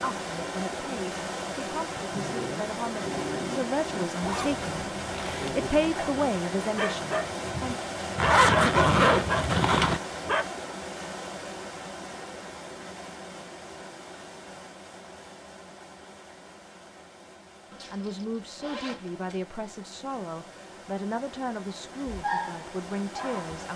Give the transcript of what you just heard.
After, when it paid, he promptly perceived that it was a virtuous undertaking. It paved the way of his ambition. And was moved so deeply by the oppressive sorrow that another turn of the screw, he felt, would bring tears out.